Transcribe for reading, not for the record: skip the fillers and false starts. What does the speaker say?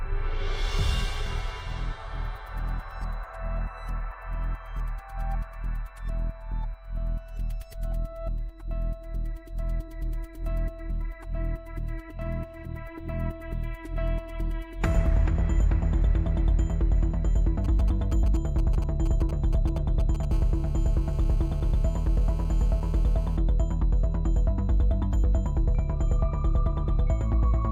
(no speech)